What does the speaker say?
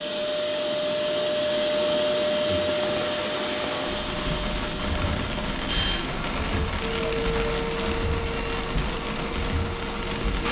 (no speech)